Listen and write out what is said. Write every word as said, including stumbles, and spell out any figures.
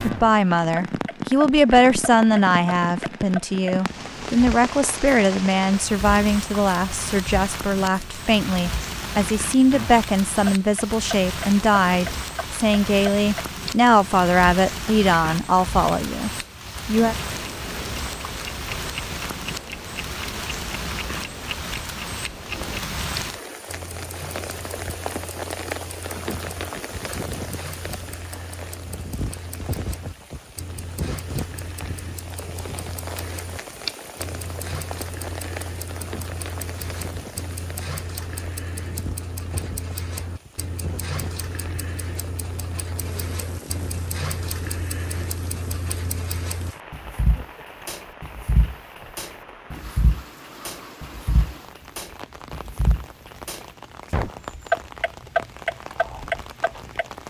Goodbye, Mother. He will be a better son than I have been to you." In the reckless spirit of the man surviving to the last, Sir Jasper laughed faintly as he seemed to beckon some invisible shape and died, saying gaily, "Now, Father Abbot, lead on. I'll follow you. You have..."